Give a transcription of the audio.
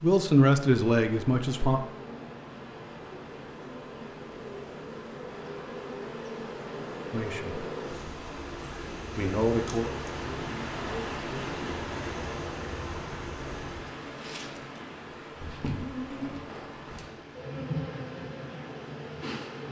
Wilson rested his leg as much as possible. We hold the core.